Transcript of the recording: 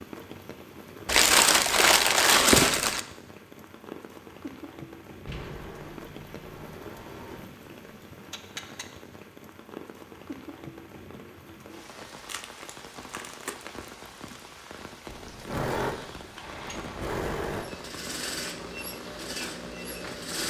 (no speech)